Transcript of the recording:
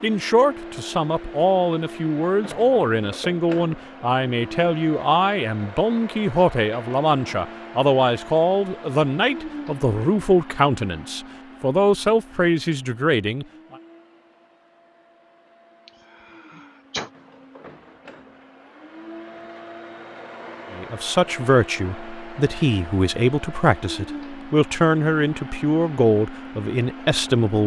In short, to sum up all in a few words, or in a single one, I may tell you I am Don Quixote of La Mancha, otherwise called the Knight of the Rueful Countenance. For though self-praise is degrading, of such virtue, that he who is able to practice it will turn her into pure gold of inestimable